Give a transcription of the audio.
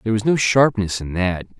There was no sharpness in that.